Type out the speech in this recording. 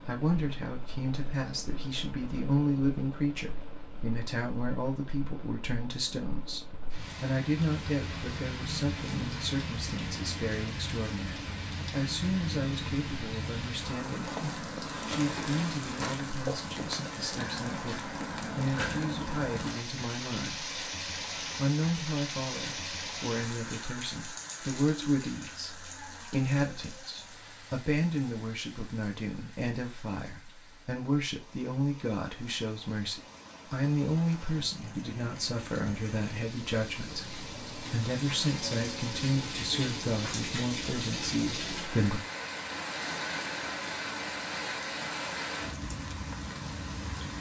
I wondered how it came to pass that he should be the only living creature in a town where all the people were turned to stones, and I did not doubt that there was something in the circumstances very extraordinary. As soon as I was capable of understanding him, she explained to me all the passages of the steps in the book, and infused piety into my mind. Unknown to my father, or any other person, the words were these: "Inhabitants, abandon the worship of Nardoun and of fire, and worship the only God who shows mercy." I am the only person who did not suffer under that heavy judgment, and ever since I have continued to serve God with more fervency than before.